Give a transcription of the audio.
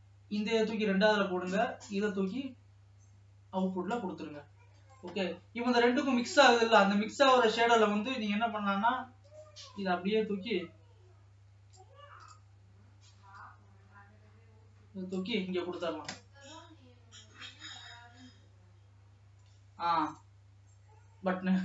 இந்த இதை தூக்கி ரெண்டாவதுல போடுங்க, இதை தூக்கி அவுட்புட்ல கொடுத்துருங்க. ஓகே, இப்போ இந்த ரெண்டுக்கும் மிக்ஸ் ஆகுது இல்ல, அந்த மிக்ஸ் ஆகிற ஷேடோல வந்து நீங்க என்ன பண்ணலாம்னா இதை அப்படியே தூக்கி இங்க கொடுத்துடலாம். பட்